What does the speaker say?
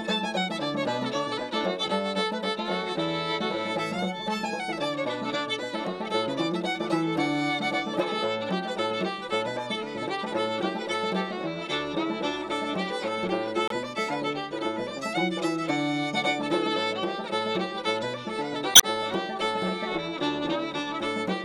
(no speech)